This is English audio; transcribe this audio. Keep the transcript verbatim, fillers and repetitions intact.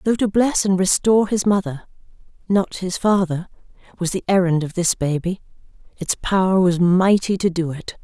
though to bless and restore his mother, not his father, was the errand of this baby. Its power was mighty to do it.